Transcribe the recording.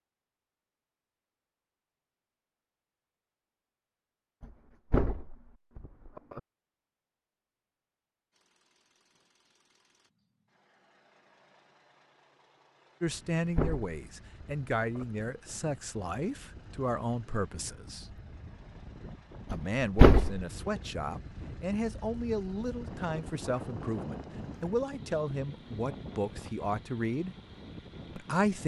Understanding their ways and guiding their sex life to our own purposes. A man works in a sweatshop and has only a little time for self-improvement. And will I tell him what books he ought to read? I think